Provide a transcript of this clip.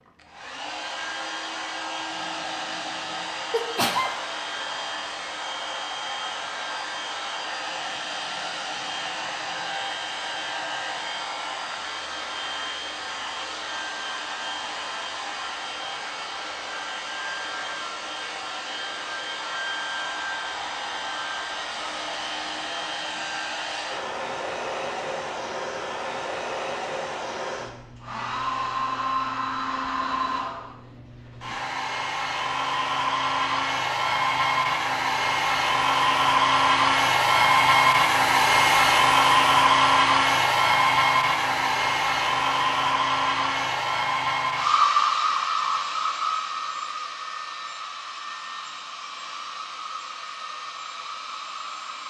(no speech)